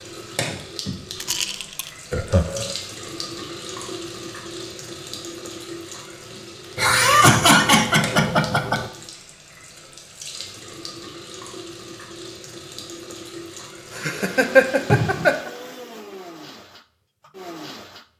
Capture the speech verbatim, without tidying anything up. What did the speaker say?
(no speech)